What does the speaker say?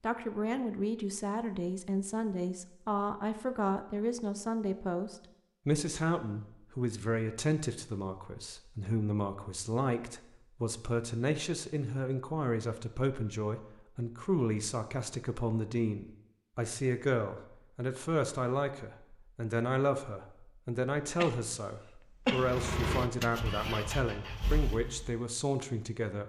Dr. Brand would read you Saturdays and Sundays. I forgot, there is no Sunday post. Mrs. Houghton, who was very attentive to the Marquis, and whom the Marquis liked, was pertinacious in her inquiries after Popenjoy, and cruelly sarcastic upon the Dean. I see a girl, and at first I like her, and then I love her, and then I tell her so, or else she finds it out without my telling, during which they were sauntering together